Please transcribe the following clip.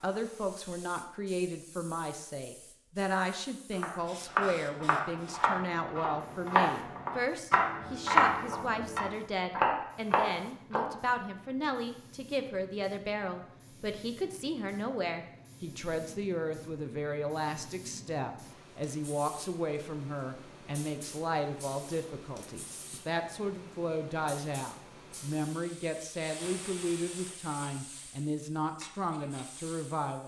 Other folks were not created for my sake, that I should think all square when things turn out well for me. First, he shot his wife Sutter dead, and then looked about him for Nellie to give her the other barrel, but he could see her nowhere. He treads the earth with a very elastic step as he walks away from her and makes light of all difficulty. That sort of glow dies out. Memory gets sadly diluted with time and is not strong enough to revive it.